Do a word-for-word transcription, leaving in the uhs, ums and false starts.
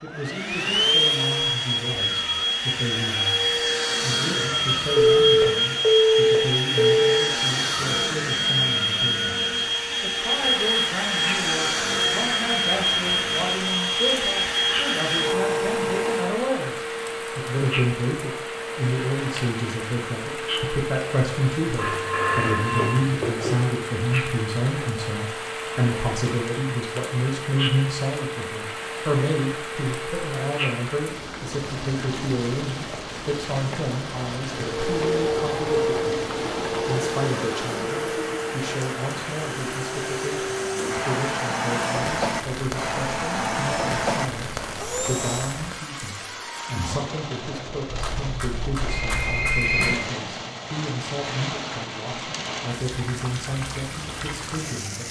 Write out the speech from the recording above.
It was easy to stay along as he was, if they went out. And really, to stay along with him, he could believe in everything for a further time in the building. The quiet old town he was, one time bachelor, watering, built up, and others had been taken away. It would have been great in the early stages of her life to put that question to her, but it had immediately sounded for him to his own concern, and the possibility was what most made him sorry for her. Her maid, who was putting her arm around her as if to take her to her room, fixed on him eyes that clearly contradicted her. In spite of her child, he showed once more his mystification, for which he held eyes over his question and silence, divine teaching, and something that his purpose came to business on her preservations. He himself knew it by watching, as if it was in some sense his vision that